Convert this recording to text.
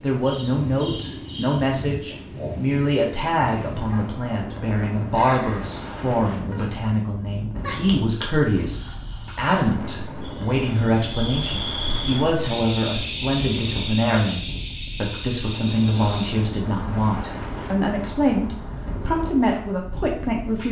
There was no note, no message, merely a tag upon the plant bearing a barbarous foreign or botanical name. He was courteous, adamant, waiting her explanation. He was, however, a splendid disciplinarian, but this was something the volunteers did not want. Unexplained, promptly met with a point-blank refusal.